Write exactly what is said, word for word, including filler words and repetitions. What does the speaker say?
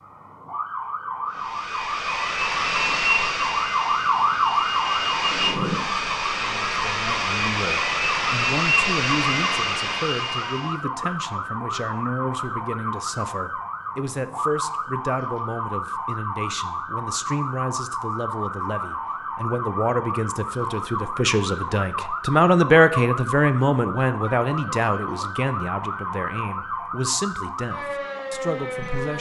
And one, two amusing incidents occurred to relieve the tension from which our nerves were beginning to suffer. It was that first redoubtable moment of inundation, when the stream rises to the level of the levee, and when the water begins to filter through the fissures of a dike. To mount on the barricade at the very moment when, without any doubt, it was again the object of their aim, was simply death. Struggled for possession.